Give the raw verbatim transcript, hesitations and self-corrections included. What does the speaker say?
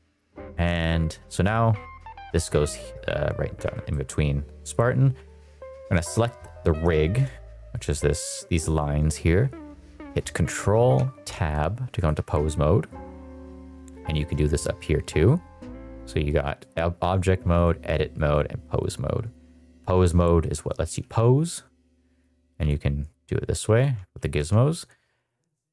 And so now this goes uh, right down in between Spartan. I'm going to select the rig, which is this these lines here. Hit Control Tab to go into pose mode. And you can do this up here too. So you got object mode, edit mode, and pose mode. Pose mode is what lets you pose. And you can do it this way with the gizmos.